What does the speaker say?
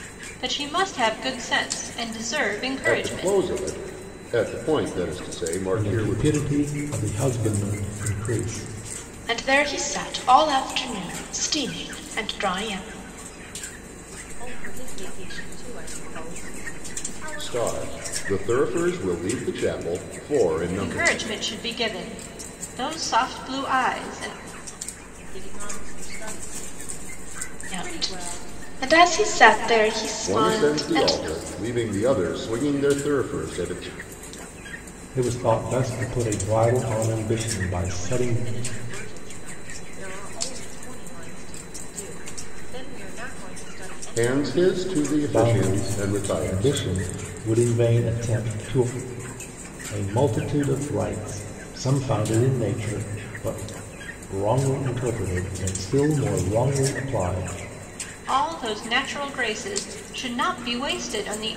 But she must have good sense and deserve encouragement. At the close of it, at the point, that is to say, Martyr would... the cupidity of the husbandman increase. And there he sat all afternoon, steaming and drying up. Star, the Thurifers will leave the chapel, 4 in number. Encouragement should be given. Those soft blue eyes and... And as he sat there, he smiled. One ascends the altar, leaving the others swinging their Thurifers at it. It was thought best to put a bridle on ambition by setting... hands his to the officiants and retires. Ambition would in vain attempt to a multitude of rites, some founded in nature, but wrongly interpreted and still more wrongly applied. All those natural graces should not be wasted on the